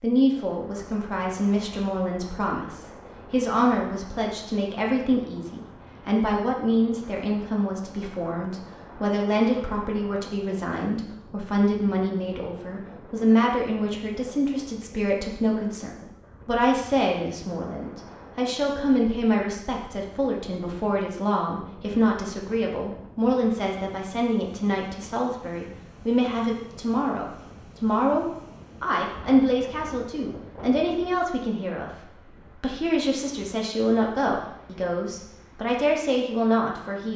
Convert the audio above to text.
The needful was comprised in Mr. Moreland's promise. His honour was pledged to make everything easy; and by what means their income was to be formed, whether landed property were to be resigned, or funded money made over, was a matter in which her disinterested spirit took no concern. "But I say, Miss Moreland, I shall come and pay my respects at Fullerton before it is long, if not disagreeable. Moreland says that by sending it to night to Salisbury, we may have it to morrow." "To morrow?" "Ay, and Blaise Castle too, and anything else we can hear of. But here is your sister says she will not go." "He goes; but I dare say he will not, for he